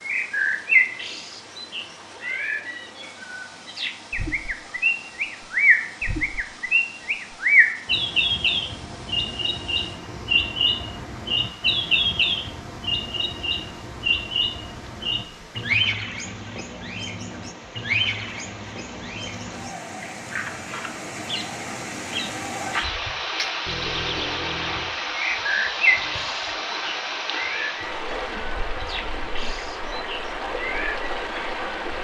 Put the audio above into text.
(no speech)